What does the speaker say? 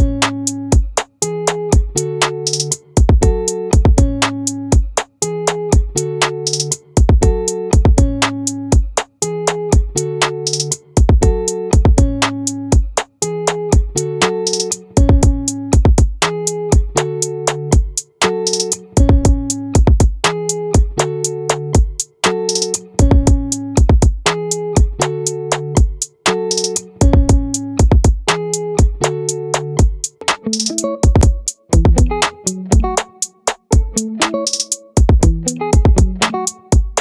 (no speech)